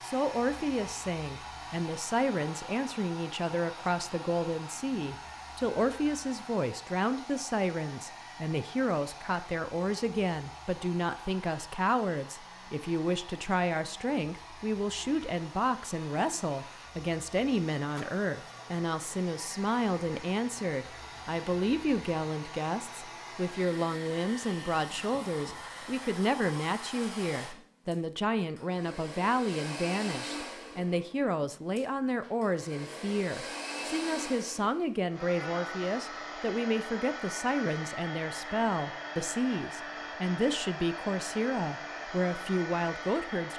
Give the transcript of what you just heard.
So Orpheus sang, and the sirens answering each other across the golden sea, till Orpheus's voice drowned the sirens, and the heroes caught their oars again. But do not think us cowards. If you wish to try our strength, we will shoot and box and wrestle against any men on earth. And Alcinous smiled and answered, I believe you, gallant guests. With your long limbs and broad shoulders, we could never match you here. Then the giant ran up a valley and vanished, and the heroes lay on their oars in fear. Sing us his song again, brave Orpheus, that we may forget the sirens and their spell, the seas. And this should be Corcyra, where a few wild goat herds